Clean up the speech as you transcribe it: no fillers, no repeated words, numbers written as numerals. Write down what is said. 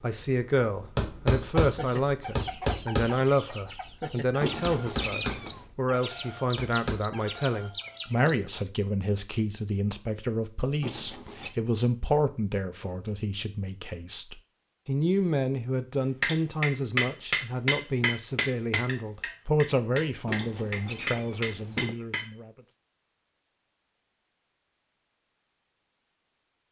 I see a girl, and at first I like her, and then I love her, and then I tell her so, or else she finds it out without my telling. Marius had given his key to the inspector of police. It was important, therefore, that he should make haste. He knew men who had done 10 times as much and had not been as severely handled. Poets are very fond of wearing the trousers of dealers in rabbits.